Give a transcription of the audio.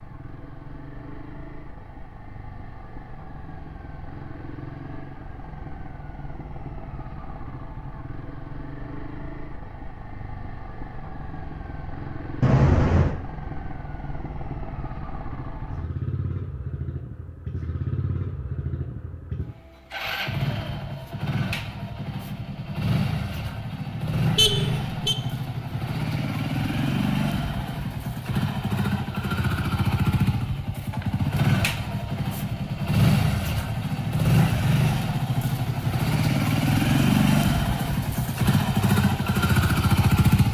(no speech)